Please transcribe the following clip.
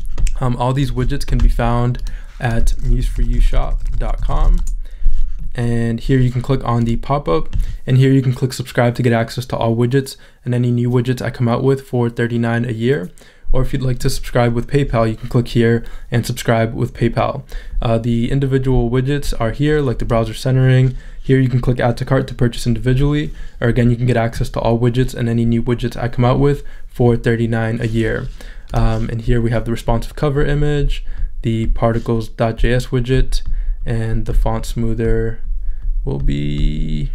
All these widgets can be found at museforyoushop.com. And here you can click on the pop-up, and here you can click subscribe to get access to all widgets and any new widgets I come out with for $39 a year. Or if you'd like to subscribe with PayPal, you can click here and subscribe with PayPal. The individual widgets are here, like the browser centering. Here you can click add to cart to purchase individually, or again, you can get access to all widgets and any new widgets I come out with for $39 a year. And here we have the responsive cover image, the particles.js widget, and the font smoother will be